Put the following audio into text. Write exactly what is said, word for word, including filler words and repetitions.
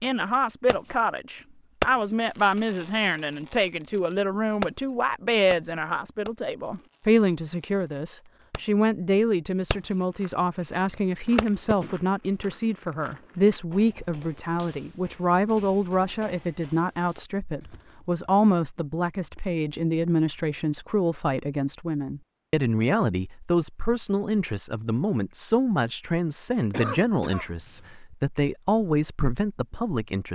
In the hospital cottage, I was met by Missus Harrington and taken to a little room with two white beds and a hospital table. Failing to secure this, she went daily to Mister Tumulty's office asking if he himself would not intercede for her. This week of brutality, which rivaled old Russia if it did not outstrip it, was almost the blackest page in the administration's cruel fight against women. Yet in reality, those personal interests of the moment so much transcend the general interests that they always prevent the public interest